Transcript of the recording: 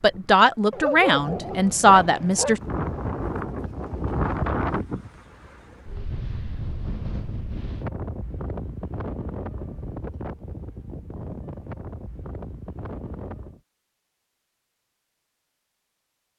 But Dot looked around and saw that Mr.